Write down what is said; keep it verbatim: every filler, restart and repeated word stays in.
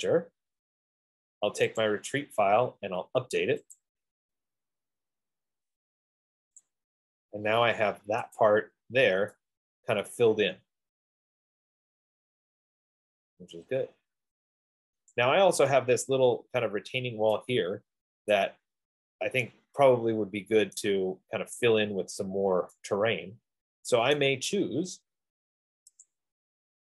I'll take my retreat file and I'll update it. And now I have that part there kind of filled in, which is good. Now I also have this little kind of retaining wall here that I think probably would be good to kind of fill in with some more terrain. So I may choose